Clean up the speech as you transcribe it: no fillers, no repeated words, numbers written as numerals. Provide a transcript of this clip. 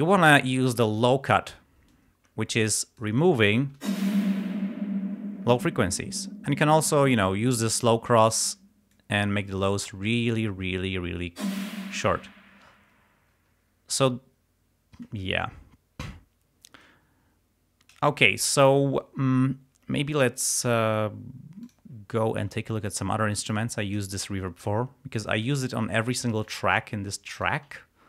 You want to use the low cut, which is removing low frequencies. And you can also, use the slow cross and make the lows really, really, really short. So, yeah. Okay, so maybe let's go and take a look at some other instruments I used this reverb for, because I use it on every single track in this track.